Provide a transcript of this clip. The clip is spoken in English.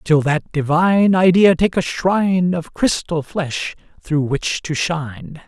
till that divine idea take a shrine of crystal flesh through which to shine.